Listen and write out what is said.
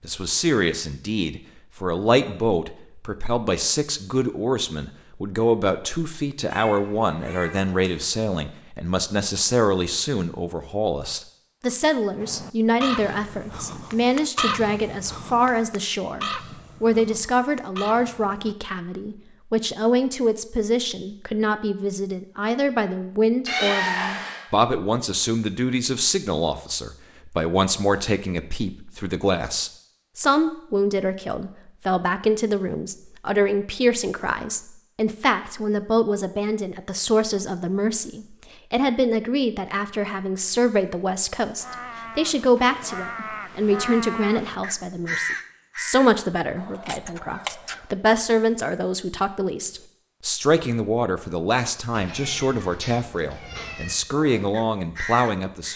This was serious indeed, for a light boat, propelled by 6 good oarsmen, would go about 2 feet to hour 1 at our then rate of sailing, and must necessarily soon overhaul us. The settlers, uniting their efforts, managed to drag it as far as the shore, where they discovered a large rocky cavity, which, owing to its position, could not be visited either by the wind or rain. Bob at once assumed the duties of signal officer, by once more taking a peep through the glass. Some, wounded or killed, fell back into the rooms, uttering piercing cries. In fact, when the boat was abandoned at the sources of the Mersey, it had been agreed that after having surveyed the west coast, they should go back to it and return to Granite House by the Mersey. "So much the better," replied Pencroft. "The best servants are those who talk the least." Striking the water for the last time just short of our taffrail, and scurrying along and ploughing up the